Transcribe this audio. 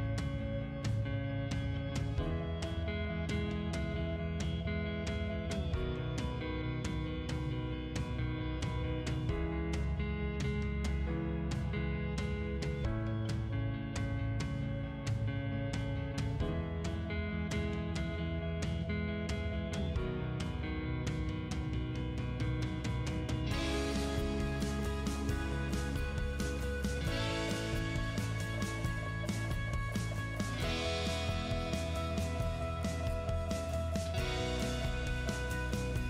(no speech)